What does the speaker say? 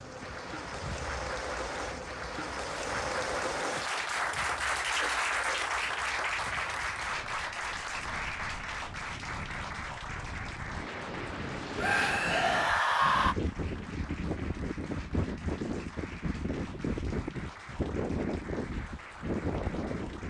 (no speech)